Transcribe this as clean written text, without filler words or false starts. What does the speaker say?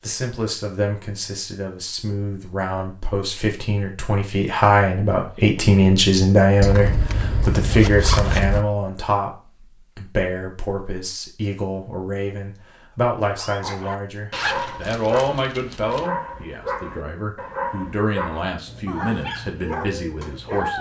The simplest of them consisted of a smooth, round post 15 or 20 feet high and about 18 inches in diameter, with the figure of some animal on top, bear, porpoise, eagle, or raven, about life-size or larger. "That all, my good fellow?" he asked the driver, who during the last few minutes had been busy with his horses.